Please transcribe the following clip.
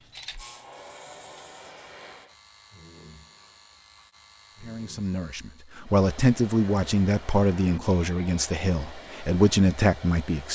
Preparing some nourishment while attentively watching that part of the enclosure against the hill at which an attack might be expected.